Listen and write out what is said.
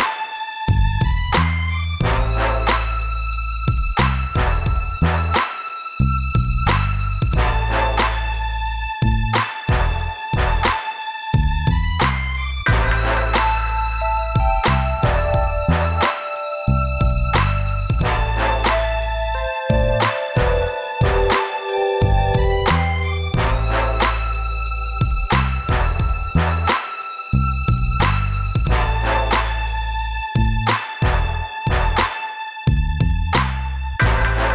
(no speech)